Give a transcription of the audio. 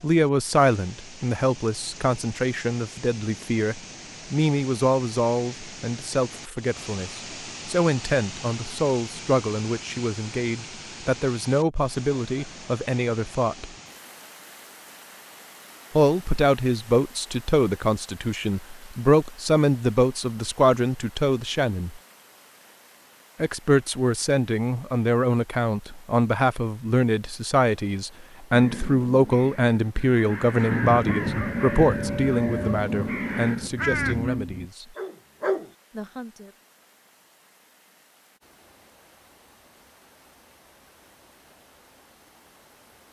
Leah was silent in the helpless concentration of deadly fear. Mimi was all resolve and self-forgetfulness, so intent on the soul struggle in which she was engaged that there was no possibility of any other thought. Hull put out his boats to tow the Constitution. Broke summoned the boats of the squadron to tow the Shannon. Experts were sending, on their own account, on behalf of learned societies, and through local and imperial governing bodies, reports dealing with the matter and suggesting remedies. The hunted.